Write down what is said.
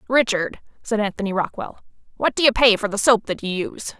"Richard," said Anthony Rockwell, "what do you pay for the soap that you use?"